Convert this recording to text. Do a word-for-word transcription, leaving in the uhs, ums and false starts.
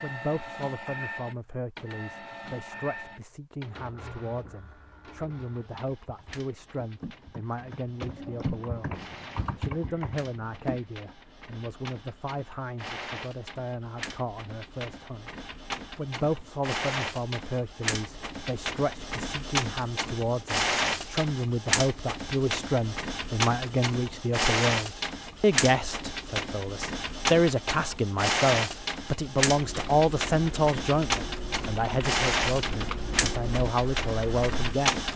When both saw the friendly form of Hercules, they stretched beseeching hands towards him, trembling with the hope that through his strength they might again reach the upper world. She lived on a hill in Arcadia, and was one of the five hinds which the goddess Diana had caught on her first hunt. When both saw the friendly form of Hercules, they stretched beseeching hands towards him, trembling with the hope that through his strength they might again reach the upper world. "Dear guest," said Pholus, "there is a cask in my cellar, but it belongs to all the centaurs jointly, and I hesitate to open it, since I know how little a welcome guest.